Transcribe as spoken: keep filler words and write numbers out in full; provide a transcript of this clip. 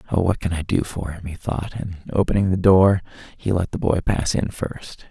Oh, what can I do for him, he thought, and opening the door, he let the boy pass in first.